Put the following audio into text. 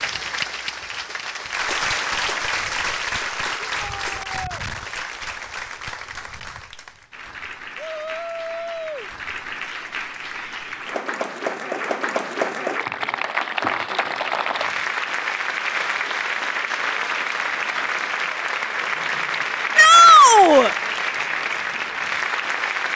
No!